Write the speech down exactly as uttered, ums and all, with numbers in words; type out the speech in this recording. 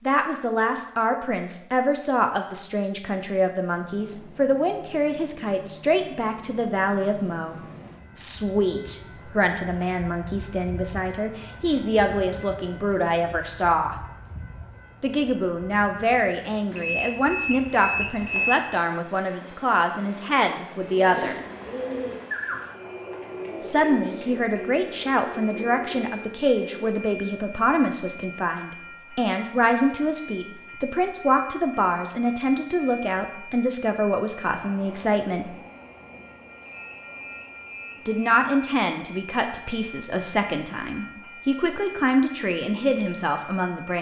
That was the last our prince ever saw of the strange country of the monkeys, for the wind carried his kite straight back to the Valley of Mo. "Sweet," grunted a man-monkey standing beside her. "He's the ugliest-looking brute I ever saw." The Gigaboo, now very angry, at once nipped off the prince's left arm with one of its claws and his head with the other. Suddenly, he heard a great shout from the direction of the cage where the baby hippopotamus was confined, and, rising to his feet, the prince walked to the bars and attempted to look out and discover what was causing the excitement. Did not intend to be cut to pieces a second time. He quickly climbed a tree and hid himself among the branches.